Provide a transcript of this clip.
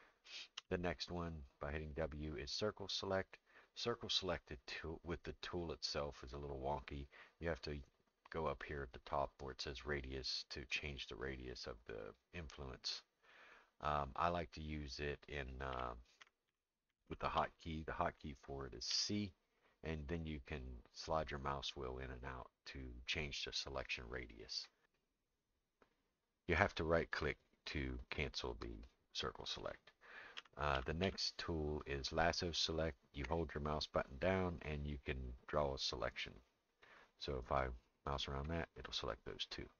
The next one, by hitting W, is circle select. Circle selected with the tool itself is a little wonky. You have to go up here at the top where it says radius to change the radius of the influence. I like to use it with the hotkey. The hotkey for it is C, and then you can slide your mouse wheel in and out to change the selection radius. You have to right click to cancel the circle select. The next tool is lasso select. You hold your mouse button down and you can draw a selection. So if I mouse around that, it'll select those two.